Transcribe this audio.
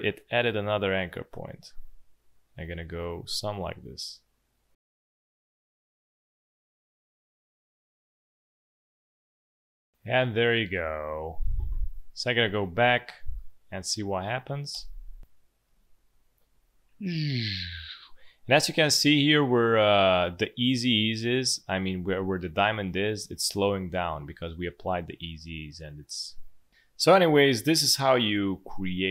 it added another anchor point. I'm gonna go some like this. And there you go. So I'm gonna go back and see what happens. And as you can see here, where the easy ease is, I mean where the diamond is, it's slowing down because we applied the easy ease, and it's... So anyways, this is how you create